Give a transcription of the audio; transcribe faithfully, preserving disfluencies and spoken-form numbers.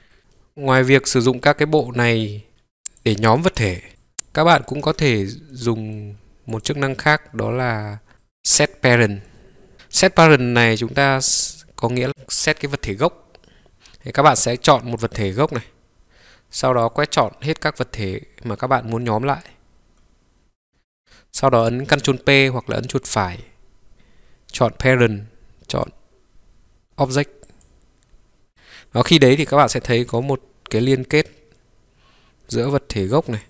Ngoài việc sử dụng các cái bộ này để nhóm vật thể, các bạn cũng có thể dùng một chức năng khác, đó là set parent. Set parent này chúng ta có nghĩa là set cái vật thể gốc. Thì các bạn sẽ chọn một vật thể gốc này, sau đó quét chọn hết các vật thể mà các bạn muốn nhóm lại. Sau đó ấn Ctrl P hoặc là ấn chuột phải, chọn parent, chọn object. Đó, khi đấy thì các bạn sẽ thấy có một cái liên kết giữa vật thể gốc này